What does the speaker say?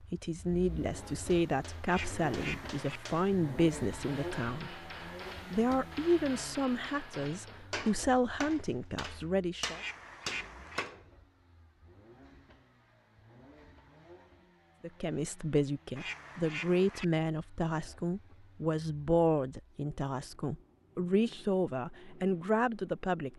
It is needless to say that cap selling is a fine business in the town. There are even some hatters who sell hunting caps ready shot. The chemist Bezuquet, the great man of Tarascon, was bored in Tarascon, reached over and grabbed the public